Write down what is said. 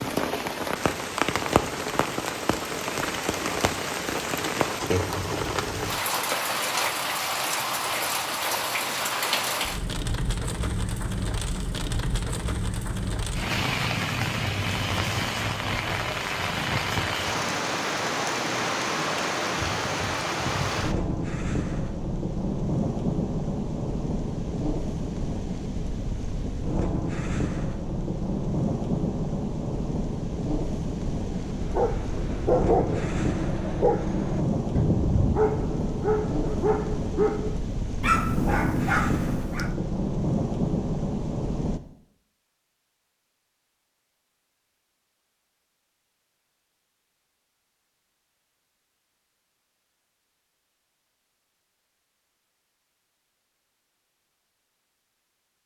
(no speech)